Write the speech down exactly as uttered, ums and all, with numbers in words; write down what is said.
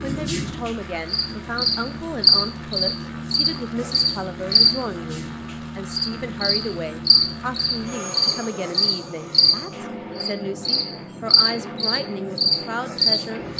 When they reached home again, they found Uncle and Aunt Pullet seated with Missus Tulliver in the drawing-room, and Stephen hurried away, asking leave to come again in the evening. "That?" said Lucy, her eyes brightening with a proud pleasure